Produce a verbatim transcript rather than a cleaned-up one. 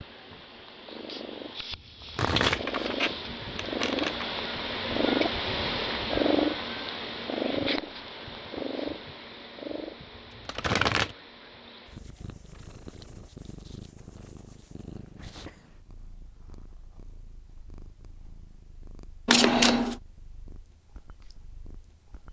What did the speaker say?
(no speech)